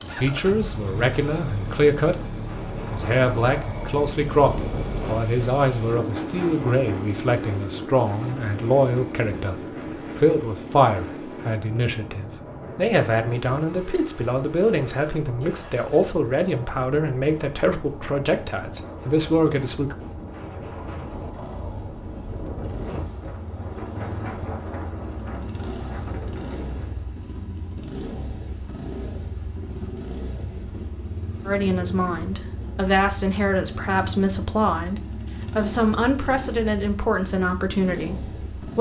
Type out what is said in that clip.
His features were regular and clear-cut, his hair black and closely cropped, while his eyes were of a steel gray, reflecting a strong and loyal character, filled with fire and initiative. They have had me down in the pits below the buildings, helping them mix their awful radium powder and make their terrible projectiles. In this work it is already in his mind, a vast inheritance perhaps misapplied, of some unprecedented importance and opportunity.